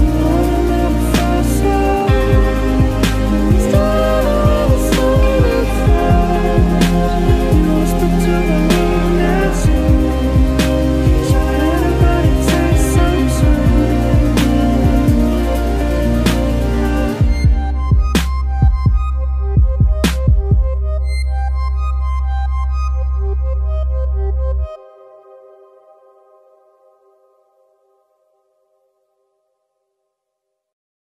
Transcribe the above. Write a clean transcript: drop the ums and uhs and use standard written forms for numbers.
(no speech)